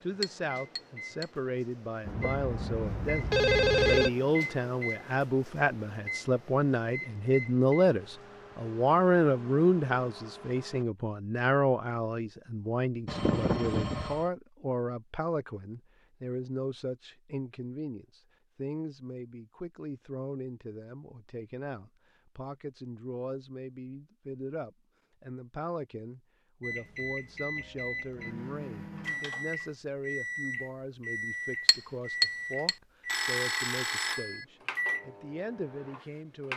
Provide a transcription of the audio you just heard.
To the south, and separated by a mile or so of desert, lay the old town where Abu Fatma had slept one night and hidden the letters. A warren of ruined houses facing upon narrow alleys and winding streets. But with a cart or a palanquin, there is no such inconvenience. Things may be quickly thrown into them or taken out. Pockets and drawers may be fitted up, and the palanquin would afford some shelter in rain. If necessary, a few bars may be fixed across the fork so as to make a stage. At the end of it, he came to